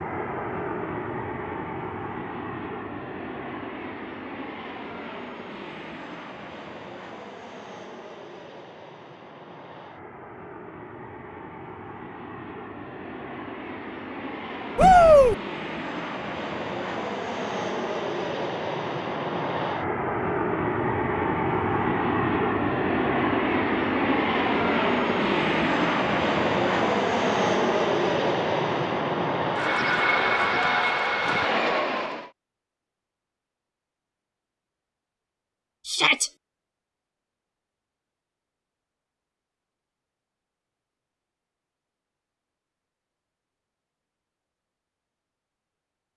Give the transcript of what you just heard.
Shit!